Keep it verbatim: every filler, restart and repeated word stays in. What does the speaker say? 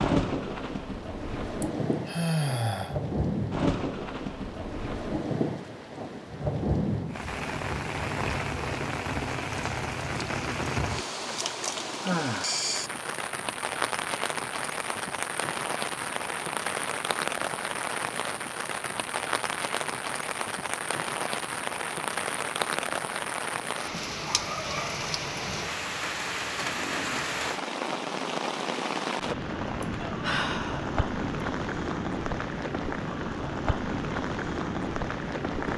(no speech)